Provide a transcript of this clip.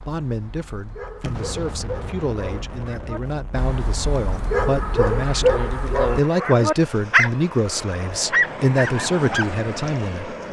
Bondmen differed from the serfs of the feudal age in that they were not bound to the soil, but to the master. They likewise differed from the Negro slaves in that their servitude had a time limit.